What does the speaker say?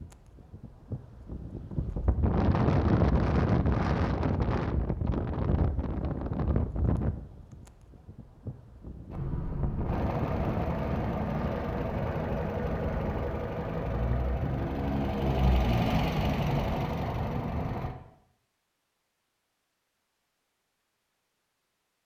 (no speech)